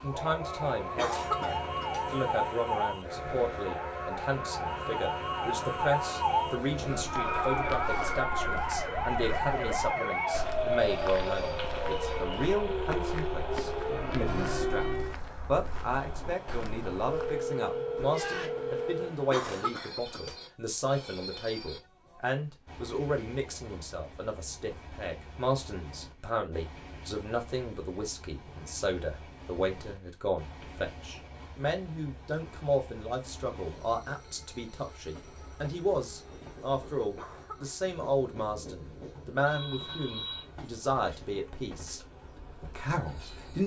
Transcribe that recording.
From time to time heads turn to look at Romaran's portly and handsome figure, which the press, the Regent Street photographic establishments and the Academy supplements have made well known. It's a real handsome place, admitted Mrs. Stratton. But I expect you'll need a lot of fixing up. Marston had bidden the waiter leave the bottle and the siphon on the table, and was already mixing himself another stiff peg. Marston's, apparently, was of nothing but the whiskey and soda the waiter had gone to fetch. Men who don't come off in life's struggle are apt to be touchy, and he was, after all, the same old Marston, the man with whom he desired to be at peace. Carol, didn't